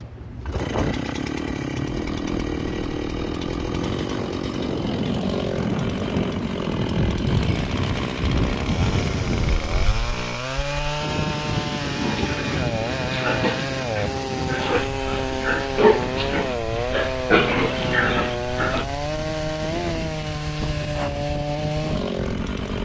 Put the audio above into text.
(no speech)